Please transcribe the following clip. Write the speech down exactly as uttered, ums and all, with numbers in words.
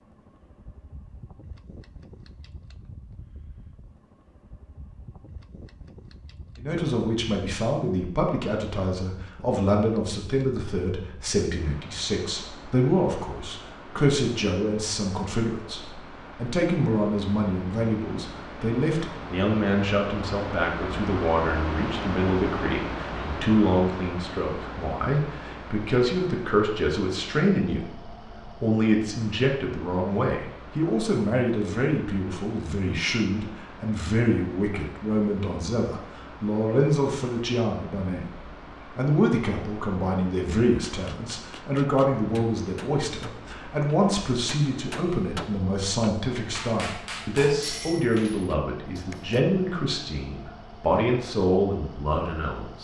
Notice of which may be found in the Public Advertiser of London of September the third, seventeen ninety-six. They were, of course, Cursed Joe and some confederates, and taking Marana's money and valuables, they left. The young man shoved himself backwards through the water and reached the middle of the creek in two long, clean strokes. Why? Because you have the cursed Jesuit strain in you, only it's injected the wrong way. He also married a very beautiful, very shrewd, and very wicked Roman donzella, Lorenzo Feliciano by name, and the worthy couple, combining their various talents and regarding the world as their oyster, at once proceeded to open it in the most scientific style. This, O dearly beloved, is the genuine Christine, body and soul and blood and elements.